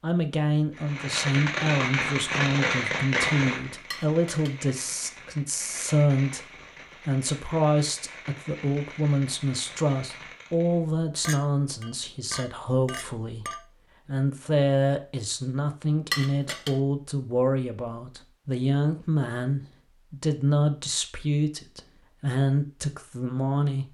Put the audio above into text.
I'm again on the same errand which Arnold continued, a little disconcerted and surprised at the old woman's mistrust. "All that's nonsense," he said hopefully, "and there is nothing in it all to worry about." The young man did not dispute it, and took the money.